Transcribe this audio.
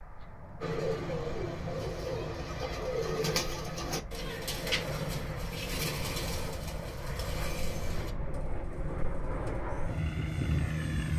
(no speech)